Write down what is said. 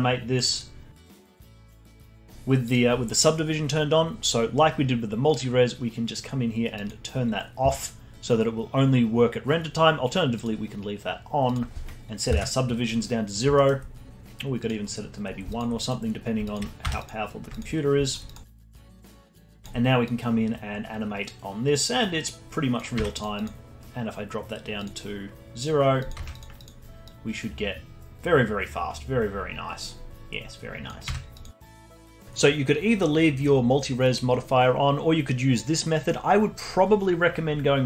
Make this with the subdivision turned on. So like we did with the multi-res, we can just come in here and turn that off so that it will only work at render time. Alternatively, we can leave that on and set our subdivisions down to 0. Or we could even set it to maybe 1 or something, depending on how powerful the computer is. And now we can come in and animate on this, and it's pretty much real time. And if I drop that down to 0, we should get very, very fast. Very, very nice. Yes, very nice. So you could either leave your multi-res modifier on, or you could use this method. I would probably recommend going